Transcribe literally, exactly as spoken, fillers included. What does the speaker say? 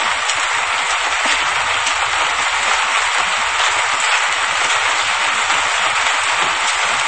(no speech)